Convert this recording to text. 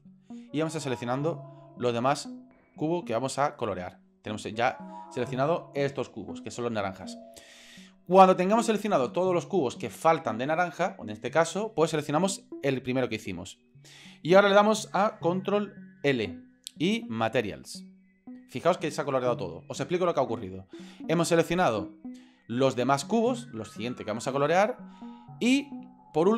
Y vamos a estar seleccionando los demás cubos que vamos a colorear. Tenemos ya seleccionado estos cubos, que son los naranjas. Cuando tengamos seleccionado todos los cubos que faltan de naranja, en este caso, pues seleccionamos el primero que hicimos. Y ahora le damos a Control L y Materials. Fijaos que se ha coloreado todo. Os explico lo que ha ocurrido. Hemos seleccionado los demás cubos, los siguientes que vamos a colorear, y por último